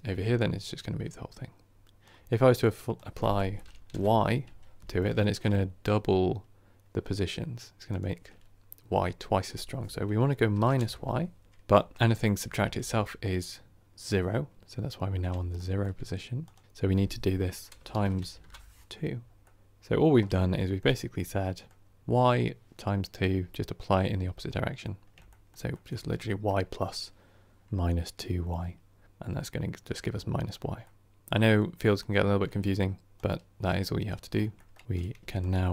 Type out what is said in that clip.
over here, then it's just going to move the whole thing. If I was to apply Y to it, then it's going to double the positions. It's going to make Y twice as strong. So we want to go minus Y, but anything subtract itself is 0. So that's why we're now on the 0 position. So we need to do this times 2. So all we've done is we've basically said Y times 2, just apply it in the opposite direction. So just literally Y plus minus 2Y. And that's going to just give us minus Y. I know fields can get a little bit confusing, but that is all you have to do. We can now